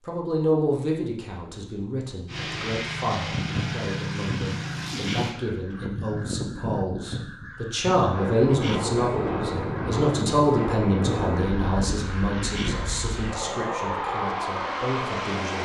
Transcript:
Probably no more vivid account has been written of the great fire held in London than that given in Old St. Paul's. The charm of Ainsworth's novels is not at all dependent upon the analysis of motives or subtle description of character or conclusion.